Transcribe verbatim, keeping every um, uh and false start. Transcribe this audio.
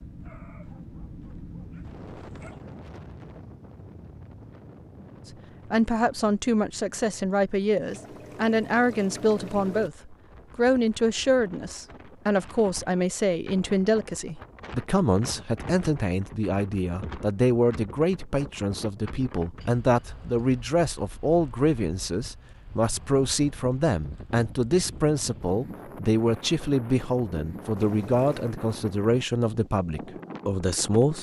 And perhaps on too much success in riper years, and an arrogance built upon both, grown into assuredness, and of course, I may say, into indelicacy. The commons had entertained the idea that they were the great patrons of the people, and that the redress of all grievances must proceed from them, and to this principle they were chiefly beholden for the regard and consideration of the public. Of the small